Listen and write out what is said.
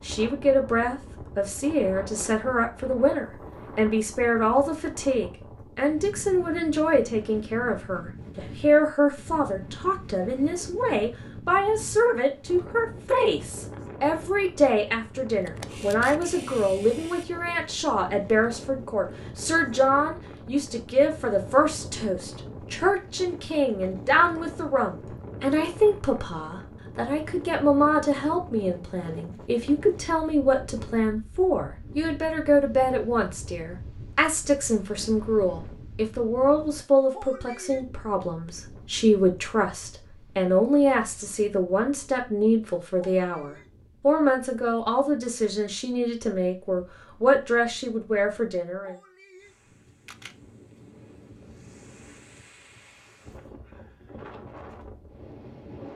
she would get a breath of sea air to set her up for the winter, and be spared all the fatigue, and Dixon would enjoy taking care of her. To hear her father talked of in this way by a servant to her face! Every day after dinner, when I was a girl living with your Aunt Shaw at Beresford Court, Sir John used to give for the first toast, Church and King, and down with the rump. And I think, Papa, that I could get Mamma to help me in planning. If you could tell me what to plan for. You had better go to bed at once, dear. Ask Dixon for some gruel. If the world was full of perplexing problems, she would trust, and only ask to see the one step needful for the hour. 4 months ago, all the decisions she needed to make were what dress she would wear for dinner and...